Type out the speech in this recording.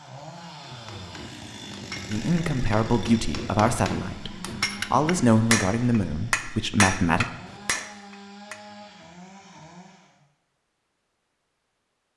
The incomparable beauty of our satellite. All is known regarding the moon, which mathematically